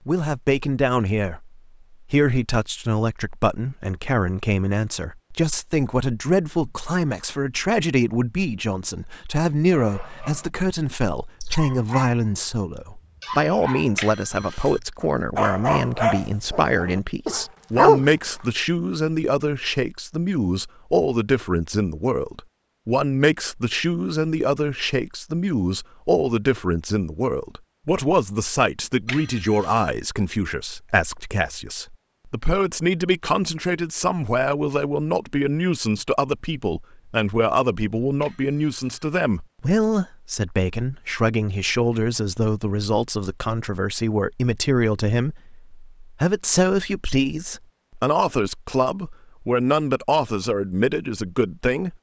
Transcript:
"We'll have bacon down here." Here he touched an electric button, and Charon came in answer. "Just think what a dreadful climax for a tragedy it would be, Johnson, to have Nero, as the curtain fell, playing a violin solo." "By all means let us have a poet's corner where a man can be inspired in peace." "One makes the shoes and the other shakes the muse. All the difference in the world. One makes the shoes and the other shakes the muse. All the difference in the world." "What was the sight that greeted your eyes, Confucius?" asked Cassius. "The poets need to be concentrated somewhere where they will not be a nuisance to other people, and where other people will not be a nuisance to them." "Well," said Bacon, shrugging his shoulders as though the results of the controversy were immaterial to him, "have it so if you please." "An author's club, where none but authors are admitted, is a good thing.